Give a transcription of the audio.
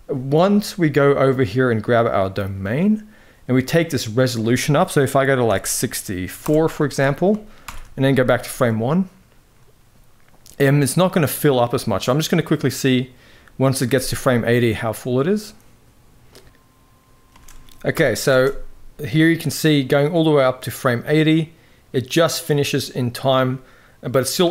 once we go over here and grab our domain and we take this resolution up, so if I go to like 64, for example, and then go back to frame 1, it's not going to fill up as much. I'm just going to quickly see once it gets to frame 80 how full it is. Okay, so here you can see going all the way up to frame 80, it just finishes in time, but it's still